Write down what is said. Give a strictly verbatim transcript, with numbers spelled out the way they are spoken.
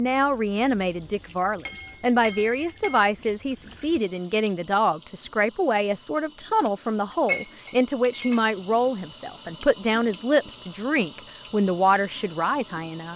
now reanimated Dick Varley, and by various devices he succeeded in getting the dog to scrape away a sort of tunnel from the hole into which he might roll himself and put down his lips to drink when the water should rise high enough.